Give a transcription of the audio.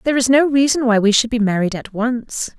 There is no reason why we should be married at once.